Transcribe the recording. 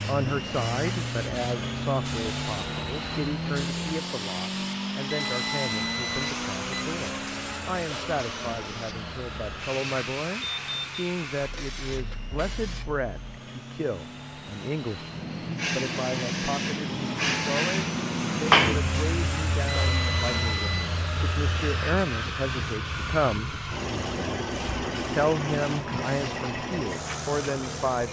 on her side, but as softly as possible, Kitty turned the key of the lock, and then D'Artagnan opened the closet door. "I am satisfied with having killed that fellow, my boy, seeing that it is blessed bread to kill an Englishman. But if I had pocketed his pistoles, they would have weighed me down like a weight." If Monsieur Aramis hesitates to come," he said, "tell him I am from here. Pour them 5